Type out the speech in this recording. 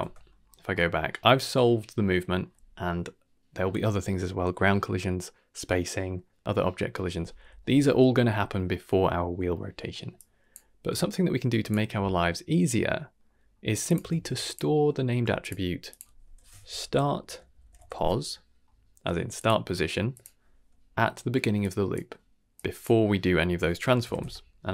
if I go back, I've solved the movement, and there'll be other things as well. Ground collisions, spacing, other object collisions. These are all going to happen before our wheel rotation. But something that we can do to make our lives easier is simply to store the named attribute start pos, as in start position, at the beginning of the loop before we do any of those transforms. And